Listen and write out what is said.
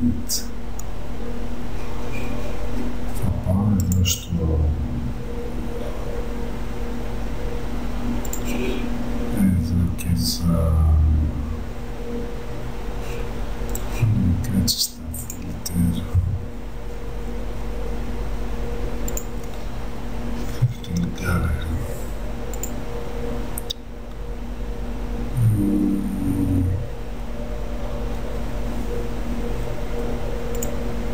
Понятно, что качество фильтр.